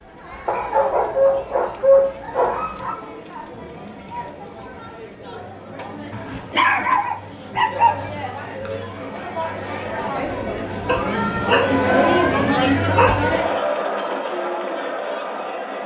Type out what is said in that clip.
(no speech)